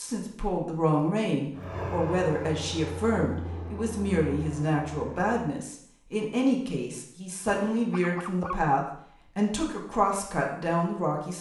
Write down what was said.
since pulled the wrong rein, or whether, as she affirmed, it was merely his natural badness. In any case, he suddenly veered from the path and took a cross-cut down the rocky